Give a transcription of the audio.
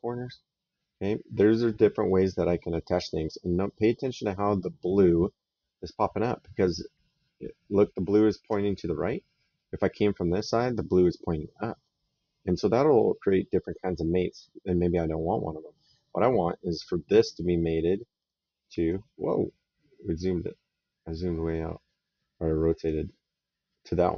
pointers. Okay, those are different ways that I can attach things. And pay attention to how the blue is popping up, because look, the blue is pointing to the right. If I came from this side, the blue is pointing up. And so that'll create different kinds of mates, and maybe I don't want one of them. What I want is for this to be mated to, whoa, we zoomed it. I zoomed way out, or I rotated to that one.